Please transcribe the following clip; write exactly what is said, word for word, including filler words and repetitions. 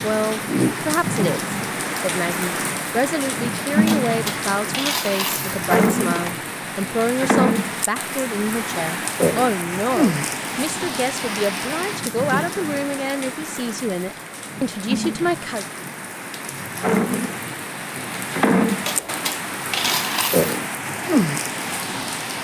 Well, perhaps it is, said Maggie, resolutely clearing away the clouds from her face with a bright smile, and throwing herself backward in her chair. Oh no! Mister Guest will be obliged to go out of the room again if he sees you in it. Introduce you to my cousin.